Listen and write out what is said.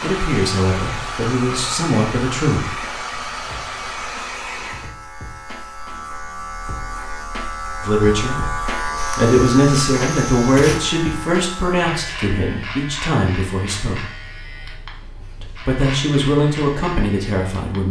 It appears, however, that he was somewhat of a true. Literature, and it was necessary that the words should be first pronounced to him each time before he spoke, but that she was willing to accompany the terrified woman